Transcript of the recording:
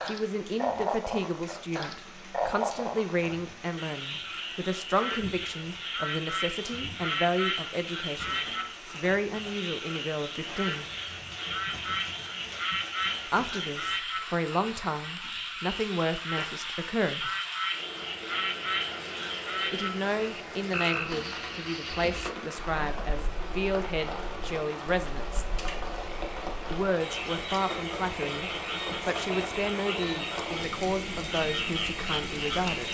He was an indefatigable student, constantly reading and learning, with a strong conviction of the necessity and value of education, very unusual in a girl of 15. After this, for a long time, nothing worth noticed occurred. It is known in the neighbourhood to be the place described as Fieldhead Shirley's residence. The words were far from flattering, but she would spare no deed in the cause of those whom she kindly regarded.